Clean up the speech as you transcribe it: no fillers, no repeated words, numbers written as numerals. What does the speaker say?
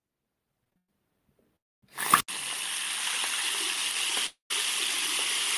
(no speech)